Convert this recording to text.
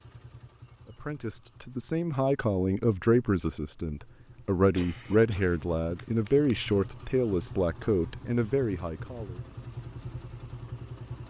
Apprenticed to the same high calling of draper's assistant, a ruddy, red-haired lad in a very short, tailless black coat and a very high collar.